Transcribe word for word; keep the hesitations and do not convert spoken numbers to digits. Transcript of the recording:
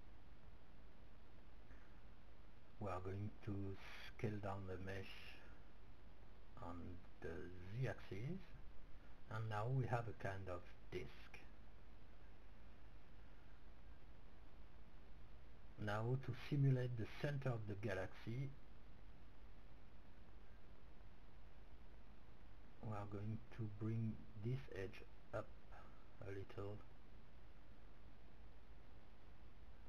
We are going to scale down the mesh on the z-axis, and now we have a kind of disk. Now to simulate the center of the galaxy, we are going to bring this edge up a little